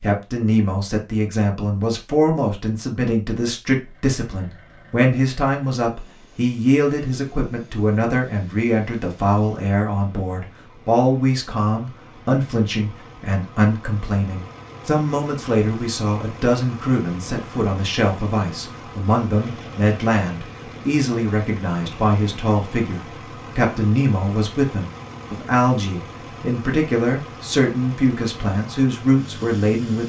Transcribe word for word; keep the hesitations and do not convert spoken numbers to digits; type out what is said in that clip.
Captain Nemo set the example and was foremost in submitting to this strict discipline. When his time was up, he yielded his equipment to another and re-entered the foul air on board, always calm, unflinching, and uncomplaining. Some moments later we saw a dozen crewmen set foot on the shelf of ice, among them Ned Land, easily recognized by his tall figure. Captain Nemo was with them. Of algae, in particular certain fucus plants whose roots were laden with